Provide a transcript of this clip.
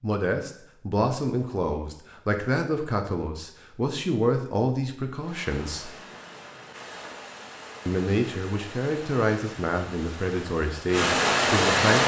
Modeste, bosom enclosed, like that of Catullus, was she worth all these precautions? The nature which characterizes math in the predatory stage is the fact